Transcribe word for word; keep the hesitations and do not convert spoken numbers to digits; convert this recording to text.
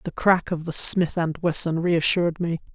The crack of the Smith and Wesson reassured me.